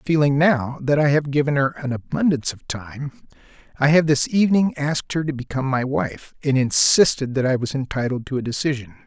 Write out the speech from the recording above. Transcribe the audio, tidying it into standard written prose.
feeling now that I have given her an abundance of time, I have this evening asked her to become my wife and insisted that I was entitled to a decision.